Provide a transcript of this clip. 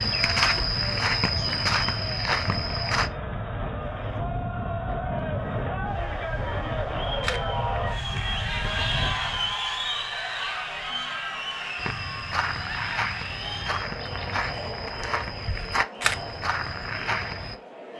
(no speech)